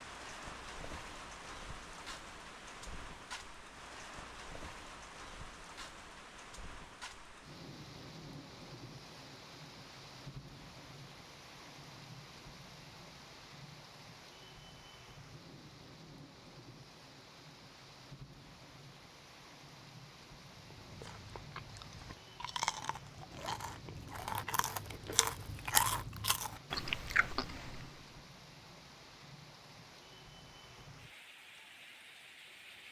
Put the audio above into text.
(no speech)